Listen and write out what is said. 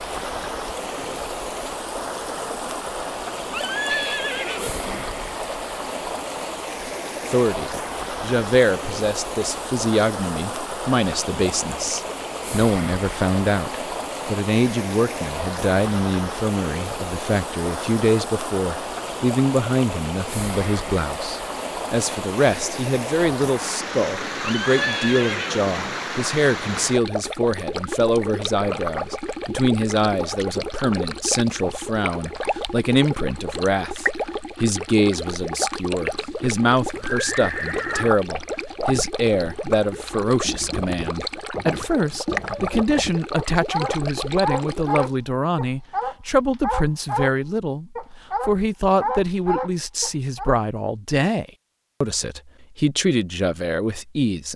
Authority. Javert possessed this physiognomy, minus the baseness. No one ever found out, but an aged workman had died in the infirmary of the factory a few days before, leaving behind him nothing but his blouse. As for the rest, he had very little skull and a great deal of jaw. His hair concealed his forehead and fell over his eyebrows. Between his eyes there was a permanent central frown, like an imprint of wrath. His gaze was obscure, his mouth pursed up and terrible, his air that of ferocious command. At first, the condition attaching to his wedding with the lovely Dorani troubled the prince very little, for he thought that he would at least see his bride all day. Notice it. He treated Javert with ease